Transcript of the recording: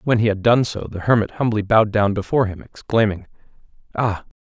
When he had done so, the hermit humbly bowed down before him, exclaiming, "Ah,